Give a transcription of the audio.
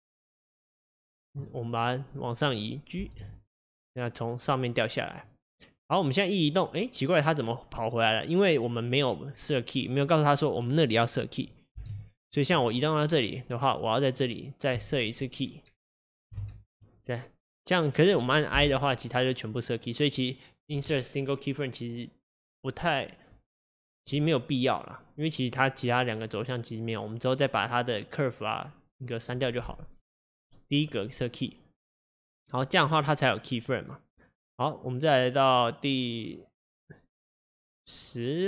我们把它往上移 ，G， 那从上面掉下来。好，我们现在一移动，哎，奇怪，它怎么跑回来了？因为我们没有设 key， 没有告诉他说我们那里要设 key， 所以像我移动到这里的话，我要在这里再设一次 key。对，这样，可是我们按 I 的话，其实它就全部设 key， 所以其实 insert single keyframe 其实其实没有必要啦，因为其实它其他2个走向其实没有，我们之后再把它的 curve 啊一个删掉就好了。第一个设 key， 好，这样的话它才有 keyframe 嘛。好，我们再来到第10。